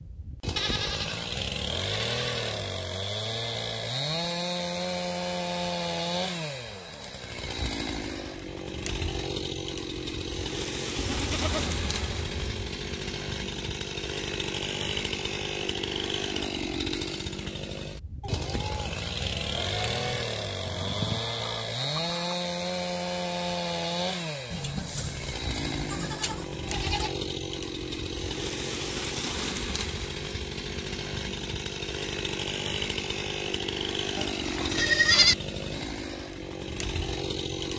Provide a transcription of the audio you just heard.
(no speech)